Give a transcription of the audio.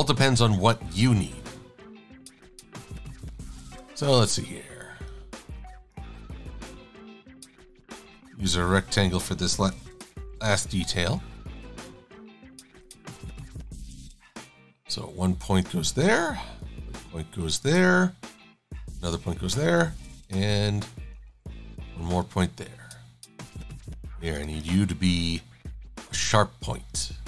All depends on what you need. So let's see here. Use a rectangle for this last detail. So 1 point goes there, 1 point goes there, another point goes there, and one more point there. Here, I need you to be a sharp point.